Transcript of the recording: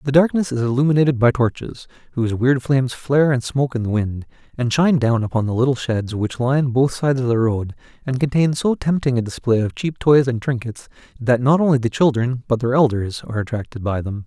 The darkness is illuminated by torches, whose weird flames flare and smoke in the wind, and shine down upon the little sheds which line both sides of the road, and contain so tempting a display of cheap toys and trinkets that not only the children, but their elders, are attracted by them.